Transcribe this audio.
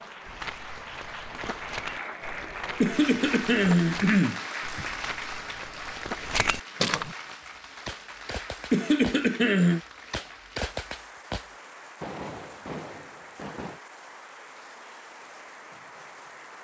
(no speech)